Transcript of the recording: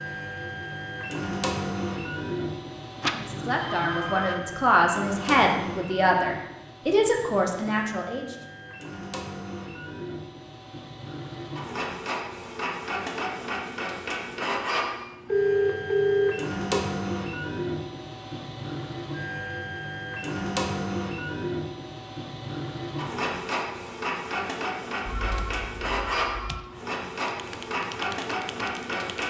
Its left arm with one of its claws and his head with the other. It is, of course, a natural age.